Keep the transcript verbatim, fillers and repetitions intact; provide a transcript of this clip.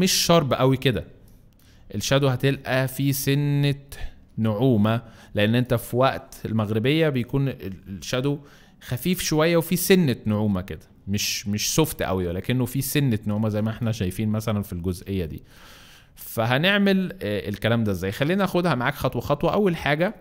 مش شارب قوي كده. الشادو هتلقى في سنة نعومة، لان انت في وقت المغربية بيكون الشادو خفيف شوية وفي سنة نعومة كده، مش مش سوفت قوي، ولكنه في سنة نعومة زي ما احنا شايفين مثلا في الجزئية دي. فهنعمل الكلام ده ازاي؟ خلينا ناخدها معاك خطوة خطوة. اول حاجة